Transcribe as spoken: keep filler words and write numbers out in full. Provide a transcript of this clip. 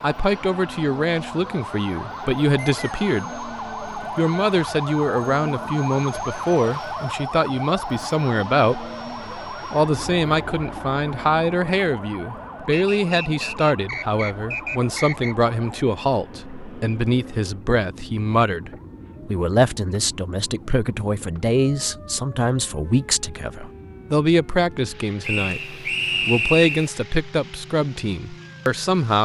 I piked over to your ranch looking for you, but you had disappeared. Your mother said you were around a few moments before, and she thought you must be somewhere about. All the same, I couldn't find hide or hair of you. Barely had he started, however, when something brought him to a halt, and beneath his breath he muttered, "We were left in this domestic purgatory for days, sometimes for weeks together. There'll be a practice game tonight. We'll play against a picked-up scrub team, or somehow